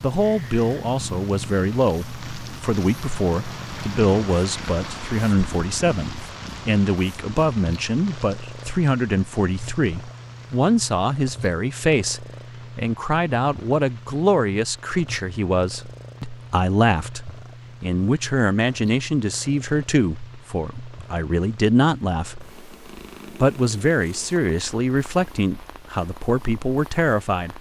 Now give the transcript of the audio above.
The whole bill also was very low. For the week before, the bill was but $347, and the week above mentioned but $343. One saw his very face, and cried out what a glorious creature he was. I laughed, in which her imagination deceived her too, for I really did not laugh, but was very seriously reflecting how the poor people were terrified.